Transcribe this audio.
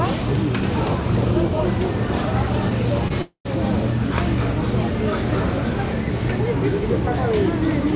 (no speech)